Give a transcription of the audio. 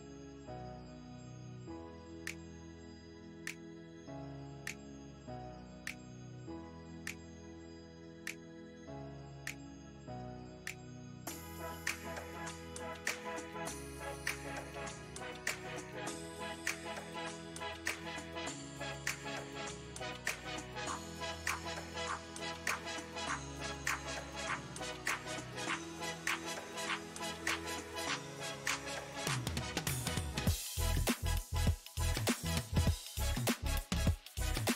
(no speech)